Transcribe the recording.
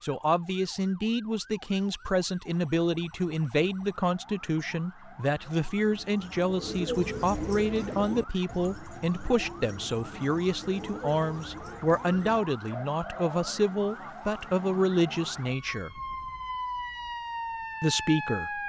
So obvious indeed was the king's present inability to invade the Constitution that the fears and jealousies which operated on the people and pushed them so furiously to arms were undoubtedly not of a civil but of a religious nature. The Speaker.